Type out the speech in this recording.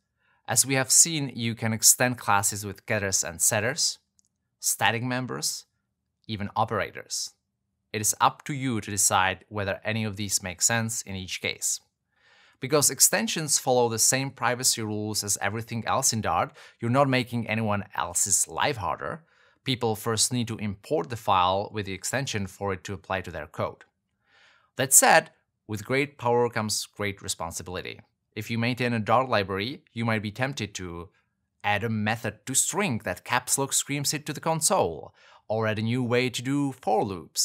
As we have seen, you can extend classes with getters and setters, static members, even operators. It is up to you to decide whether any of these make sense in each case. Because extensions follow the same privacy rules as everything else in Dart, you're not making anyone else's life harder. People first need to import the file with the extension for it to apply to their code. That said, with great power comes great responsibility. If you maintain a Dart library, you might be tempted to add a method to string that caps lock screams it to the console, or add a new way to do for loops,